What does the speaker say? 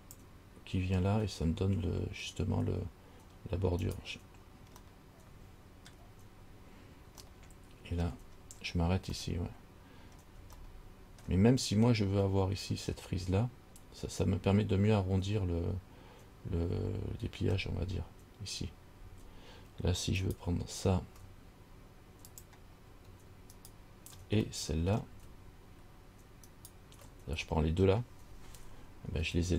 qui vient là et ça me donne justement la bordure. Et là, je m'arrête ici. Ouais. Mais même si moi je veux avoir ici cette frise là, ça me permet de mieux arrondir le dépliage, on va dire, ici. Là, si je veux prendre ça et celle-là, là je prends les deux là, ben, je les